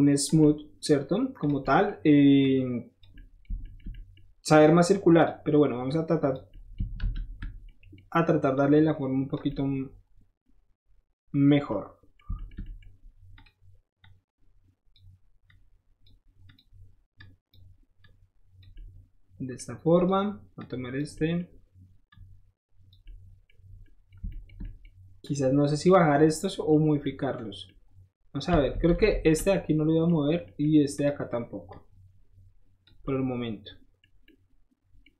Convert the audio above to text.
un smooth, ¿cierto? Como tal. Saber más circular, pero bueno, vamos a tratar de darle la forma un poquito mejor. De esta forma, voy a tomar este. Quizás no sé si bajar estos o modificarlos. Vamos a ver, creo que este de aquí no lo voy a mover y este de acá tampoco. Por el momento.